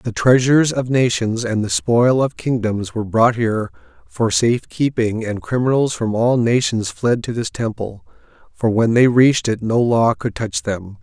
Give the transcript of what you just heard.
The treasures of nations and the spoil of kingdoms were brought here for safekeeping, and criminals from all nations fled to this temple, for when they reached it, no law could touch them.